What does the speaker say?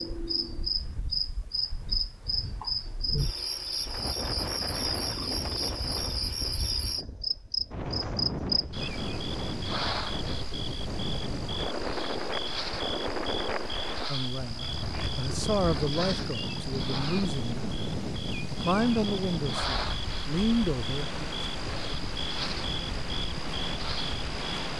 Of the lifeguards who had been losing them, climbed on the windowsill, leaned over,